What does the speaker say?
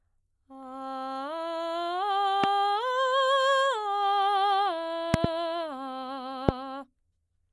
(no speech)